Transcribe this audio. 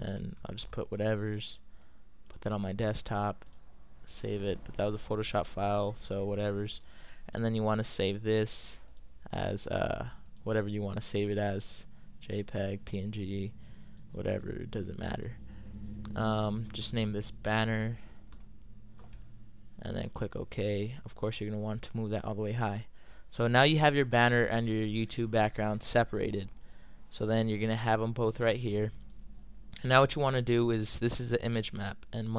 and I'll just put whatever's, put that on my desktop, save it. But that was a Photoshop file, so whatever's. And then you want to save this as whatever you want to save it as, JPEG, PNG, whatever, it doesn't matter. Just name this banner and then click OK. Of course you're going to want to move that all the way high. So now you have your banner and your YouTube background separated. So then you're going to have them both right here. And now what you want to do is, this is the image map, and